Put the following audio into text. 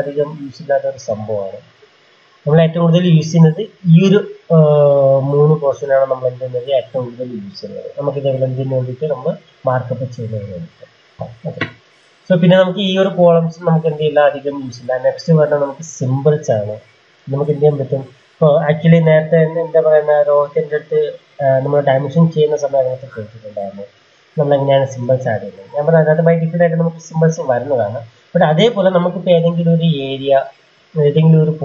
അധികം യൂസ് ഇല്ലാത്ത ഒരു സംഭവമാണ്. നമ്മൾ ഏറ്റവും കൂടുതൽ യൂസ് ചെയ്യുന്നത് ഈ ഒരു 3 പോർഷനാണ് നമ്മൾ എന്ത് ചെയ്യുന്നത് ഏറ്റവും കൂടുതൽ യൂസ് ചെയ്യുന്നത്. നമുക്ക് ഇതെന്തിനു വേണ്ടിയിട്ട് നമ്മൾ മാർക്കപ്പ് ചെയ്യുന്നതിന് വേണ്ടിയിട്ട്. ഓക്കെ, സോ പിന്നെ നമുക്ക് ഈ ഒരു കോളംസ് നമുക്ക് എന്ത് ചെയ്യില്ല, അധികം യൂസ് ഇല്ല. നെക്സ്റ്റ് പറഞ്ഞാൽ നമുക്ക് സിമ്പിൾസ് ആണ്. നമുക്ക് എന്ത് ചെയ്യാൻ പറ്റും, ഇപ്പോൾ ആക്ച്വലി നേരത്തെ എന്താ പറയുക, രോഹിത്തിൻ്റെ അടുത്ത് നമ്മൾ ഡയമെൻഷൻ ചെയ്യുന്ന സമയം അതിനകത്ത് കേട്ടിട്ടുണ്ടായിരുന്നു നമ്മളെങ്ങനെയാണ് സിമ്പിൾസ് ആഡ് ചെയ്യുന്നത്. ഞാൻ പറഞ്ഞത് അതിനകത്ത് ബൈ ഡിഫോൾട്ട് ആയിട്ട് നമുക്ക് സിമ്പിൾസ് വരുന്നതാണ്. ബട്ട് അതേപോലെ നമുക്കിപ്പോൾ ഏതെങ്കിലും ഒരു ഏരിയ, ഏതെങ്കിലും ഒരു